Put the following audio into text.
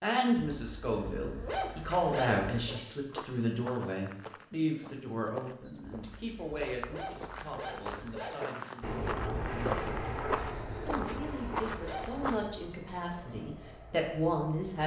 And Mrs. Scoville," he called out as she slipped through the doorway. "Leave the door open, and keep away as much as possible from the side of the room." One really differs so much in capacity that one is having